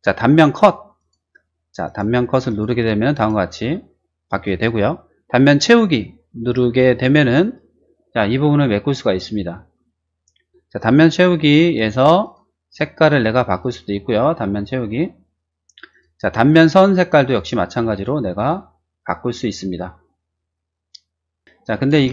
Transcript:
자, 단면 컷. 자, 단면 컷을 누르게 되면 다음과 같이 바뀌게 되고요. 단면 채우기 누르게 되면은 자, 이 부분을 메꿀 수가 있습니다. 자, 단면 채우기에서 색깔을 내가 바꿀 수도 있고요. 단면 채우기. 자, 단면 선 색깔도 역시 마찬가지로 내가 바꿀 수 있습니다. 자, 근데